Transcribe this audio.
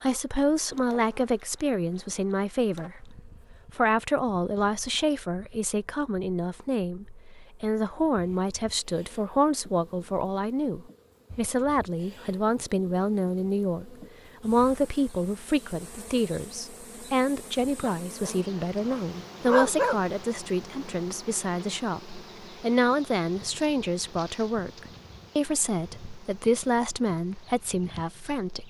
I suppose my lack of experience was in my favor, for after all Eliza Schaefer is a common enough name, and the Horn might have stood for Hornswoggle for all I knew. Mr. Ladley had once been well known in New York, among the people who frequent the theaters, and Jenny Brice was even better known. There was a card at the street entrance beside the shop, and now and then strangers brought her work. Schaefer said that this last man had seemed half frantic.